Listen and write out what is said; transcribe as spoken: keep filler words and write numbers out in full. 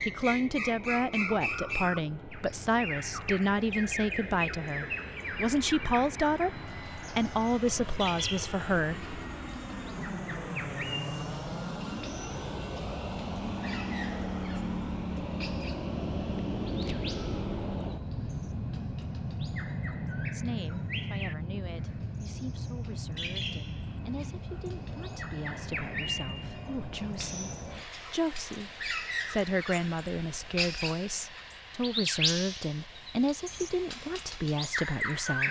He clung to Deborah and wept at parting, but Cyrus did not even say goodbye to her. Wasn't she Paul's daughter? And all this applause was for her. His name, if I ever knew it, you seemed so reserved and, and as if you didn't want to be asked about yourself. Oh, Josie, Josie, said her grandmother in a scared voice, so reserved and, and as if you didn't want to be asked about yourself.